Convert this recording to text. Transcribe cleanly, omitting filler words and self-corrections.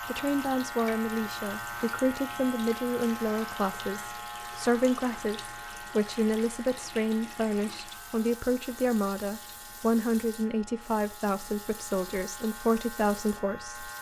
The train bands were a militia recruited from the middle and lower classes, serving gratis, which in Elizabeth's reign furnished, on the approach of the Armada, 185,000 foot soldiers and 40,000 horse.